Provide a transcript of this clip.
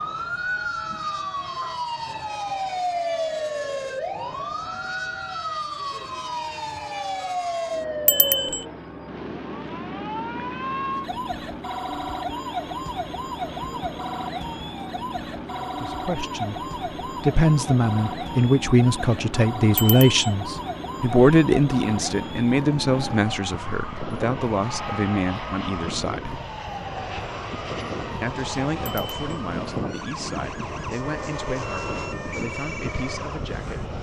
Question depends the manner in which we must cogitate these relations. They boarded in the instant and made themselves masters of her, without the loss of a man on either side. After sailing about 40 miles on the east side, they went into a harbor, where they found a piece of a jacket